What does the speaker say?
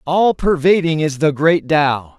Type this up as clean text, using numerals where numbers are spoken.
All-pervading is the Great Tao.